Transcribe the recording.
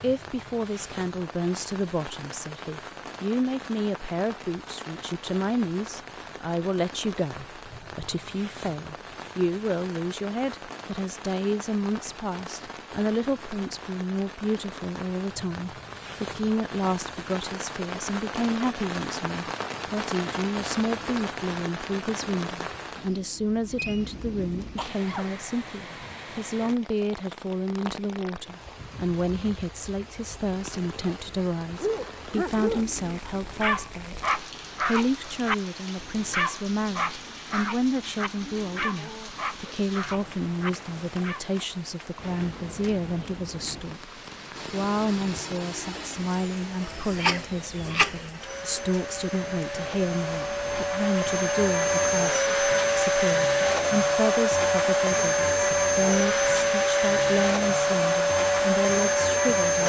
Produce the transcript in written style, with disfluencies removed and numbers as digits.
"If before this candle burns to the bottom," said he, "you make me a pair of boots reaching to my knees, I will let you go; but if you fail, you will lose your head." But as days and months passed, and the little Prince grew more beautiful all the time, the King at last forgot his fears and became happy once more. That evening a small bee flew in through his window, and as soon as it entered the room it became Hyacinthia. His long beard had fallen into the water, and when he had slaked his thirst and attempted to rise, he found himself held fast by it. The Leaf Chariot and the Princess were married, and when their children grew old enough, the Caliph often amused them with imitations of the Grand Vizier when he was a stork, while Mansor sat smiling and pulling his long beard. The storks did not wait to hear more, but ran to the door of the castle, disappeared, and feathers covered their bodies. Their necks each felt long and slender, and their legs shrivelled